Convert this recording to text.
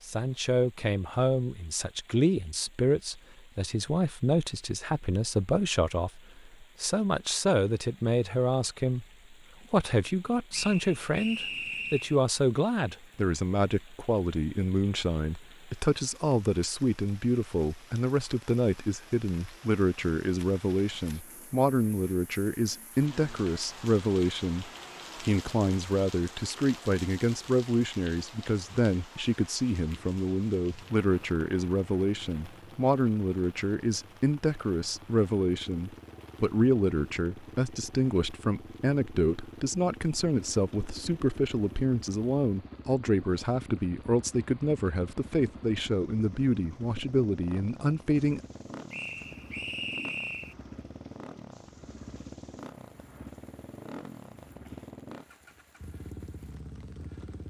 Sancho came home in such glee and spirits that his wife noticed his happiness a bow shot off, so much so that it made her ask him, "What have you got, Sancho friend, that you are so glad?" "There is a magic quality in moonshine. It touches all that is sweet and beautiful, and the rest of the night is hidden. Literature is revelation. Modern literature is indecorous revelation." He inclines rather to street fighting against revolutionaries because then she could see him from the window. Literature is revelation. Modern literature is indecorous revelation. But real literature, as distinguished from anecdote, does not concern itself with superficial appearances alone. All drapers have to be, or else they could never have the faith they show in the beauty, washability, and unfading